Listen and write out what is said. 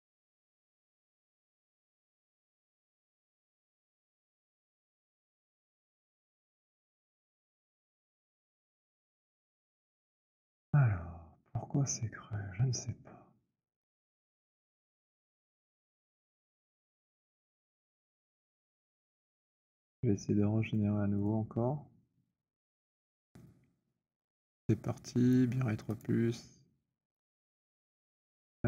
Alors, pourquoi c'est creux? Je ne sais pas. Je vais essayer de régénérer à nouveau encore. C'est parti, bien rétro plus.